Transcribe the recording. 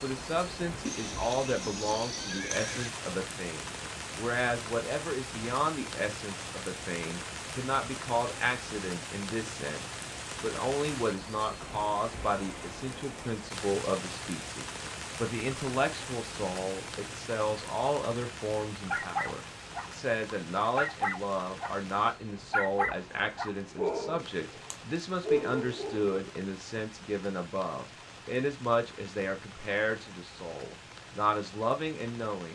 For the substance is all that belongs to the essence of a thing, whereas whatever is beyond the essence of a thing cannot be called accident in this sense, but only what is not caused by the essential principle of the species. But the intellectual soul excels all other forms in power. It says that knowledge and love are not in the soul as accidents in the subject. This must be understood in the sense given above, inasmuch as they are compared to the soul, not as loving and knowing,